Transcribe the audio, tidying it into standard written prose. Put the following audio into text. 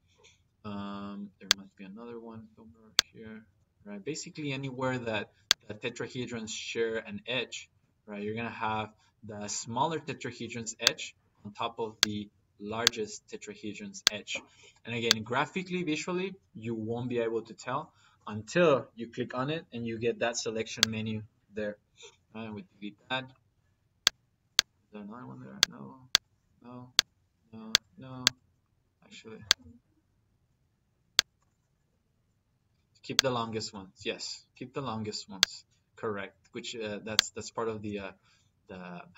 There must be another one somewhere here, right? Basically, anywhere that the tetrahedrons share an edge, right? You're gonna have the smaller tetrahedron's edge on top of the largest tetrahedron's edge. And again, graphically, visually, you won't be able to tell until you click on it and you get that selection menu there. And we delete that. Is there another one there? No, no, no, no. Actually, keep the longest ones. Yes, keep the longest ones. Correct. Which that's part of the